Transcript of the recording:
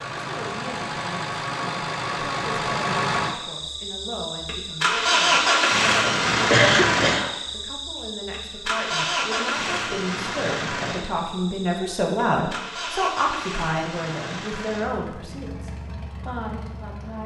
In a row as you can the couple in the next apartment would not have been disturbed had the talking been ever so loud, so occupied were they with their own pursuits. But